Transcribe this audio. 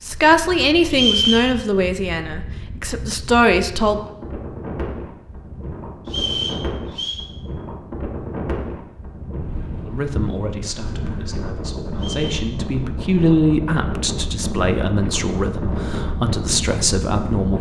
Scarcely anything was known of Louisiana, except the stories told Rhythm already stacked upon its nervous organisation to be peculiarly apt to display a menstrual rhythm under the stress of abnormal